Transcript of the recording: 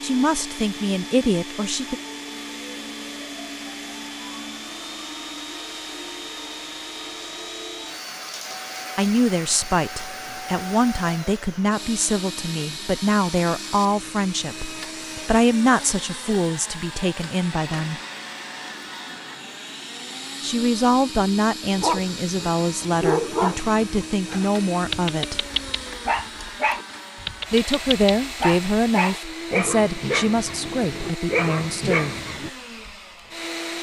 She must think me an idiot, or she could... I knew their spite. At one time they could not be civil to me, but now they are all friendship. But I am not such a fool as to be taken in by them. She resolved on not answering Isabella's letter, and tried to think no more of it. They took her there, gave her a knife, and said she must scrape at the iron stove.